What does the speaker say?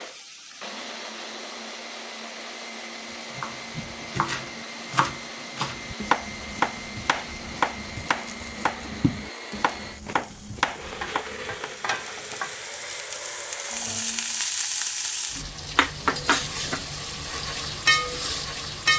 (no speech)